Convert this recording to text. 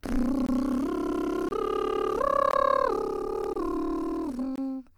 (no speech)